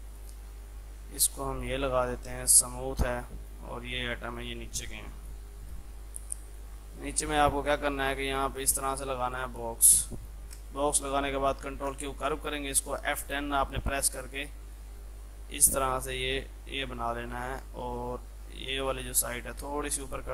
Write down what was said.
इसको हम ये लगा देते हैं, स्मूथ है और ये आइटम है ये नीचे के हैं। नीचे में आपको क्या करना है कि यहाँ पे इस तरह से लगाना है बॉक्स लगाने के बाद कंट्रोल क्यू कर्व करेंगे, इसको F10 आपने प्रेस करके इस तरह से ये बना लेना है और ये वाली जो साइड है थोड़ी सी ऊपर